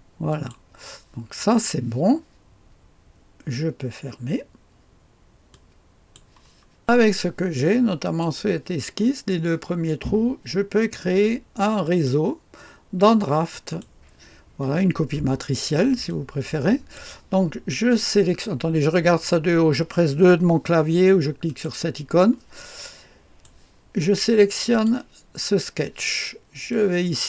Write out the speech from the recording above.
Voilà. Donc ça, c'est bon. Je peux fermer. Avec ce que j'ai, notamment cette esquisse, les 2 premiers trous, je peux créer un réseau dans Draft. Voilà, une copie matricielle, si vous préférez. Donc, je sélectionne... Attendez, je regarde ça de haut. Je presse 2 de mon clavier ou je clique sur cette icône. Je sélectionne ce sketch. Je vais ici